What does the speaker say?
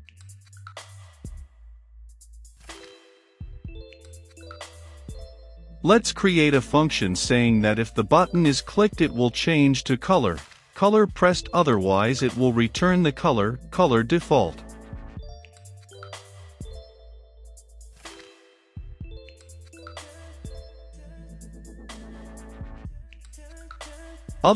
Let's create a function saying that if the button is clicked it will change to color pressed, otherwise it will return the color default.